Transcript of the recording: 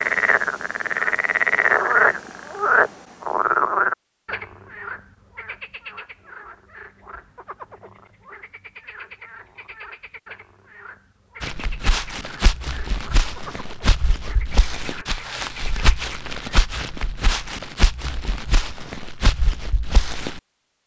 (no speech)